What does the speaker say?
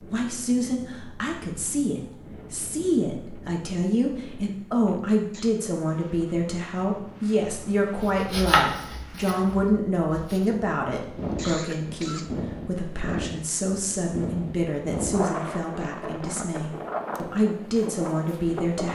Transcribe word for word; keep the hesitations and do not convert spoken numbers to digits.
Why, Susan, I could see it. See it, I tell you. And oh, I did so want to be there to help. Yes, you're quite right. John wouldn't know a thing about it, broke in Keith, with a passion so sudden and bitter that Susan fell back in dismay. I did so want to be there to